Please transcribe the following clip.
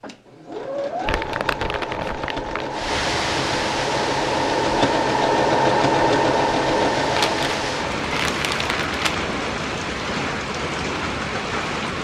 (no speech)